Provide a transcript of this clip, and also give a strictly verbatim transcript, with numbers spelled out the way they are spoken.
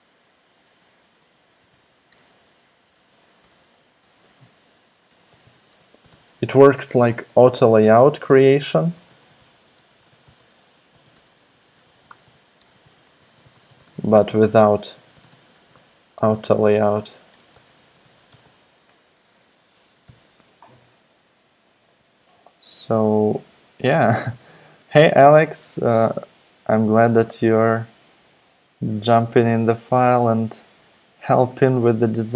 It works like auto layout creation. But without auto layout. So yeah, hey Alex, uh, I'm glad that you're jumping in the file and helping with the design.